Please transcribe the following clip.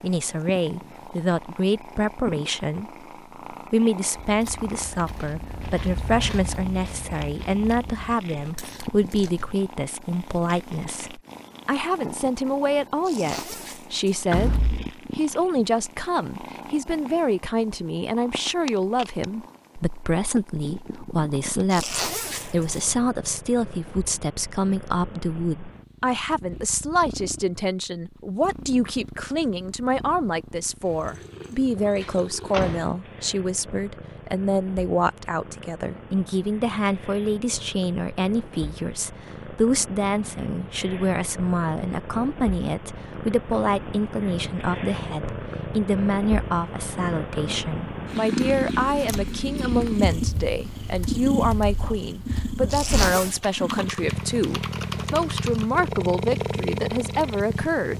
in his array without great preparation. We may dispense with the supper, but refreshments are necessary, and not to have them would be the greatest impoliteness." "I haven't sent him away at all yet," she said. "He's only just come. He's been very kind to me, and I'm sure you'll love him." But presently, while they slept, there was a sound of stealthy footsteps coming up the wood. "I haven't the slightest intention. What do you keep clinging to my arm like this for?" "Be very close, Coronel," she whispered, and then they walked out together. In giving the hand for a lady's chain or any figures, those dancing should wear a smile and accompany it with a polite inclination of the head in the manner of a salutation. "My dear, I am a king among men today, and you are my queen, but that's in our own special country of two. Most remarkable victory that has ever occurred."